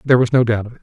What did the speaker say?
There was no doubt of it.